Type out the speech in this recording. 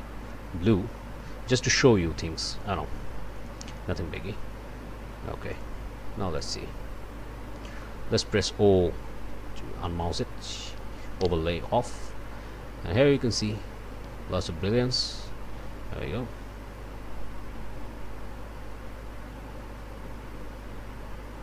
blue just to show you things. I don't know, nothing biggie. Okay, now let's see. Let's press O to unmouse it, overlay off, and here you can see lots of brilliance. There you go.